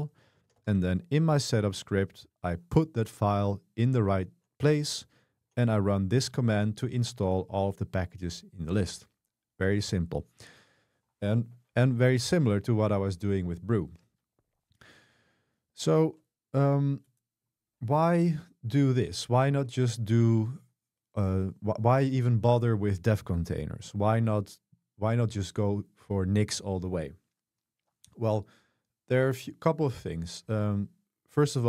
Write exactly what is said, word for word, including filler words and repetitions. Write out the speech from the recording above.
and then in my setup script, I put that file in the right place, and I run this command to install all of the packages in the list. Very simple. And, and very similar to what I was doing with Brew. So um, why do this? Why not just do, uh, wh why even bother with dev containers? Why not, why not just go for Nix all the way? Well, there are a few, couple of things. Um, first of